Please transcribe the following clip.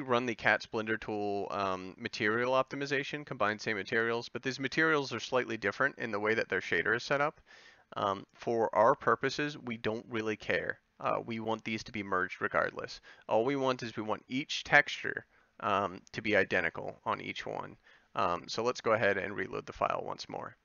run the Cat Splendor tool material optimization, combine same materials, but these materials are slightly different in the way that their shader is set up. For our purposes, we don't really care. We want these to be merged regardless. All we want is we want each texture to be identical on each one. So let's go ahead and reload the file once more.